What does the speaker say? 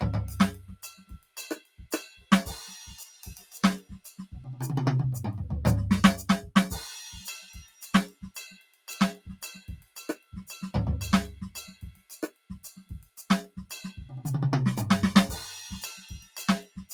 (no speech)